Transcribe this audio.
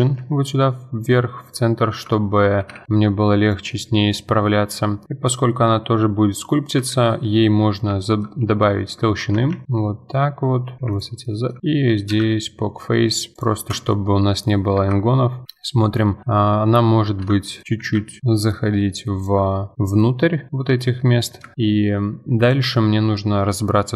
вот сюда вверх в центр, чтобы мне было легче с ней справляться. И поскольку она тоже будет скульптиться, ей можно добавить толщины. Вот так вот, по высоте Z. И здесь Poke Face, просто чтобы у нас не было ингонов. Смотрим, она может быть чуть-чуть заходить внутрь вот этих мест. И дальше мне нужно разобраться